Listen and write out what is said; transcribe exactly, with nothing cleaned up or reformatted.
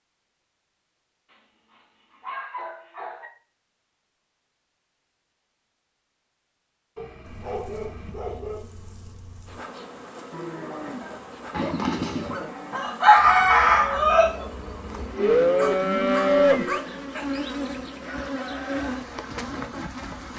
(no speech)